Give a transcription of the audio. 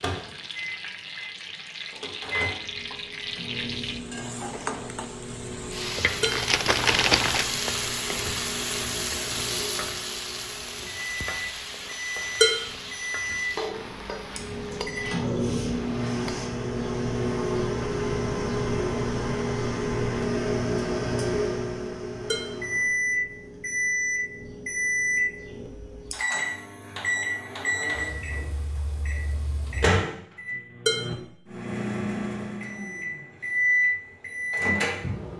(no speech)